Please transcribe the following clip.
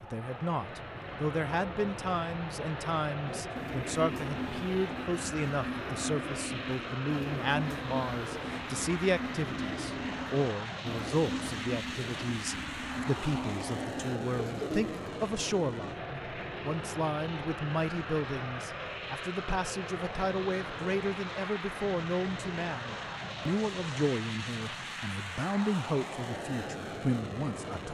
But there had not, though there had been times and times when Sartre had peered closely enough at the surface of both the Moon and of Mars to see the activities, or the results of the activities, of the peoples of the two worlds. Think of a shoreline, once lined with mighty buildings, after the passage of a tidal wave greater than ever before known to man. Knew of joy in her and a bounding hope for the future when once I